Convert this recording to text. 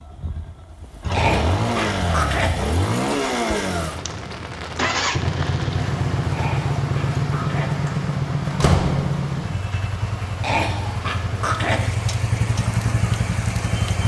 (no speech)